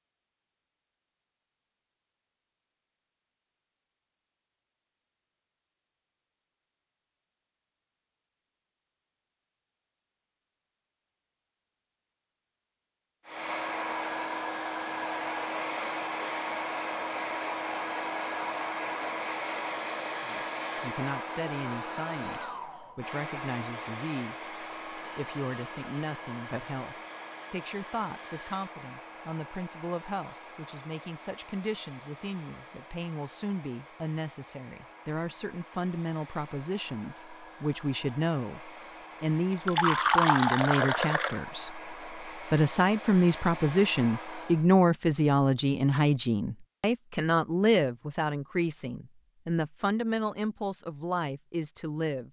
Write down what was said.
You cannot study any science which recognizes disease if you are to think nothing but health. Picture thoughts with confidence on the principle of health, which is making such conditions within you that pain will soon be unnecessary. There are certain fundamental propositions which we should know, and these will be explained in later chapters. But aside from these propositions, ignore physiology and hygiene. Life cannot live without increasing, and the fundamental impulse of life is to live.